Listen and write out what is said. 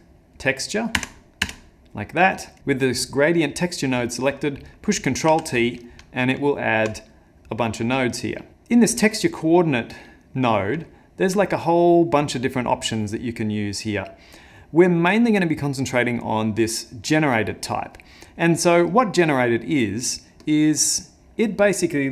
texture, like that. With this gradient texture node selected, push Ctrl-T and it will add a bunch of nodes here. In this texture coordinate node, there's like a whole bunch of different options that you can use here. We're mainly going to be concentrating on this generated type. And so what generated is it basically